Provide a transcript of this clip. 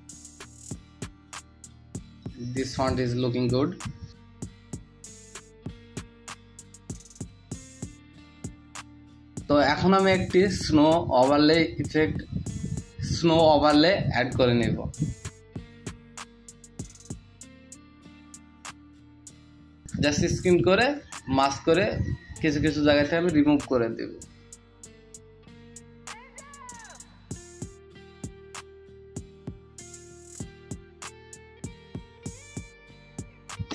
This font is looking good. তো এখন আমি একটি snow overlay effect snow overlay add করে নেব। জাস্ট স্ক্রিন করে মাস্ক করে কিছু কিছু জায়গা থেকে আমি রিমুভ করে দেব।